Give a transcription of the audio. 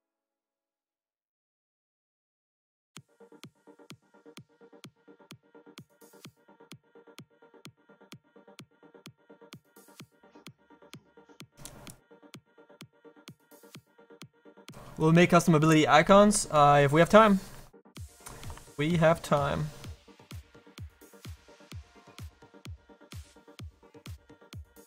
We'll make custom ability icons if we have time. We have time.